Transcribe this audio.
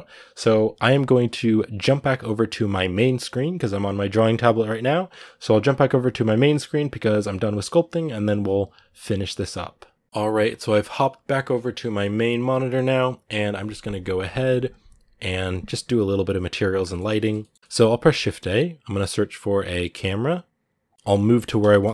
So I am going to jump back over to my main screen because I'm on my drawing tablet right now. So I'll jump back over to my main screen because I'm done with sculpting, and then we'll finish this up. All right, so I've hopped back over to my main monitor now, and I'm just going to go ahead and just do a little bit of materials and lighting. So I'll press Shift A. I'm going to search for a camera. I'll move to where I want